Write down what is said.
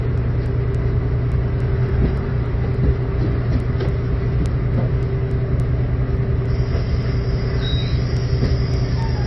(no speech)